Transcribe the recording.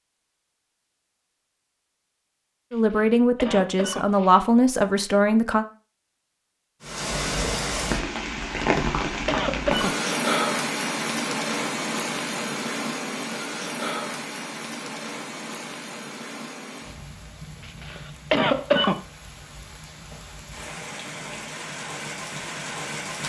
Deliberating with the judges on the lawfulness of restoring the